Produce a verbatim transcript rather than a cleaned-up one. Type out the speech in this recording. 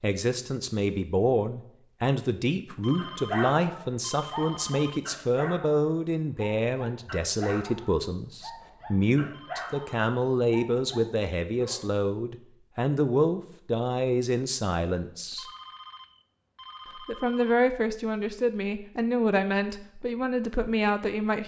Existence may be born, and the deep root of life and sufferance make its firm abode in bare and desolated bosoms. Mute the camel labours with the heaviest load, and the wolf dies in silence. That from the very first you understood me, and knew what I meant, but you wanted to put me out that you might